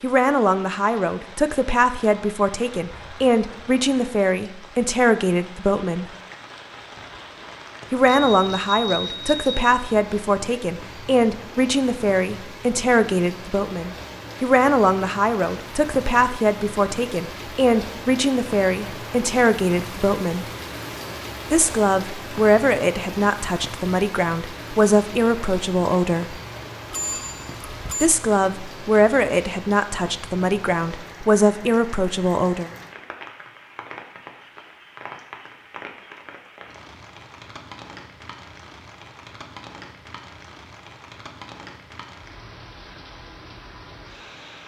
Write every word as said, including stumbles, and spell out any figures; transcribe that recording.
He ran along the high road, took the path he had before taken, and, reaching the ferry, interrogated the boatman. He ran along the high road, took the path he had before taken, and, reaching the ferry, interrogated the boatman. He ran along the high road, took the path he had before taken, and, reaching the ferry, interrogated the boatman. This glove, wherever it had not touched the muddy ground, was of irreproachable odor. This glove, wherever it had not touched the muddy ground, was of irreproachable odor.